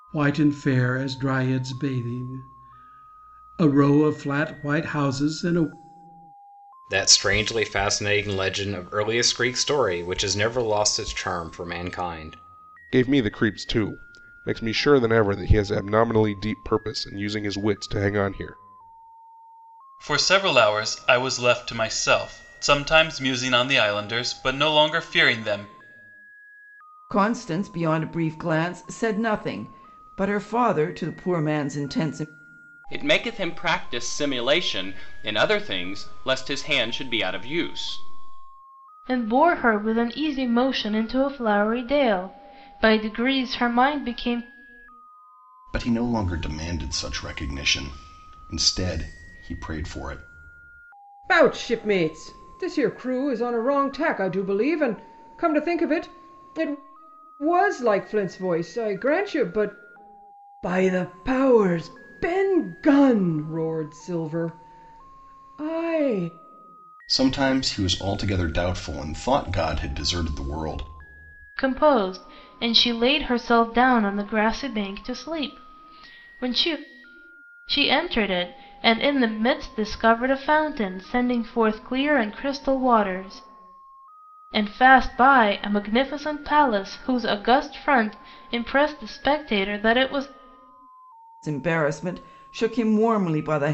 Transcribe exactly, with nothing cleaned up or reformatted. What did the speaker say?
White and fair as Dryads bathing. A row of flat white houses and a... That strangely fascinating legend of earliest Greek story which has never lost its charm for mankind. Gave me the creeps too. Makes me sure than ever that he has abnormally deep purpose in using his wits to hang on here. For several hours I was left to myself, sometimes musing on the islanders, but no longer fearing them. Constance, beyond a brief glance, said nothing, but her father, to the poor man's intense... It maketh him practice simulation in other things, lest his hand should be out of use. And bore her with an easy motion into a flowery dale. By degrees her mind became... But he no longer demanded such recognition. Instead, he prayed for it. Bout, shipmates! This here crew is on a wrong tack, I do believe, and come to think of it, it was like Flint's voice, I grant you, but... By the powers, Ben Gunn! Roared Silver. Aye. Sometimes he was altogether doubtful and thought God had deserted the world. Composed, and she laid herself down on the grassy bank to sleep. When she... She entered it, and in the midst discovered a fountain, sending forth clear and crystal waters. And fast by a magnificent palace, whose august front impressed the spectator that it was... Embarrassment shook him warmly by the